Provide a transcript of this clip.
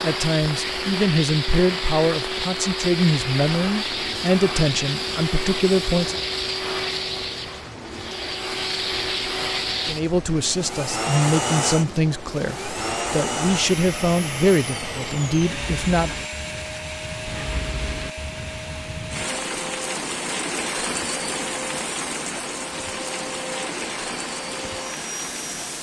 At times, even his impaired power of concentrating his memory and attention on particular points been able to assist us in making some things clear that we should have found very difficult indeed, if not